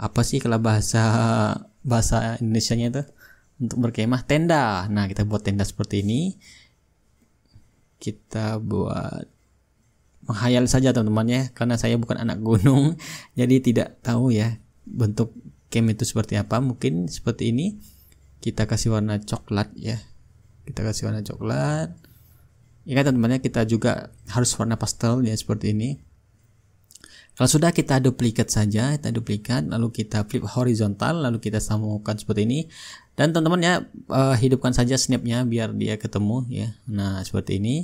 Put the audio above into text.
apa sih kalau bahasa Indonesianya itu untuk berkemah? Tenda. Nah, kita buat tenda seperti ini. Kita buat menghayal saja teman-teman ya, karena saya bukan anak gunung jadi tidak tahu ya bentuk camp itu seperti apa. Mungkin seperti ini. Kita kasih warna coklat ya. Kita kasih warna coklat. Ingat teman-teman ya, kita juga harus warna pastel ya seperti ini. Kalau sudah, kita duplikat saja, lalu kita flip horizontal, lalu kita sambungkan seperti ini. Dan teman-teman ya, hidupkan saja snapnya biar dia ketemu ya. Nah, seperti ini.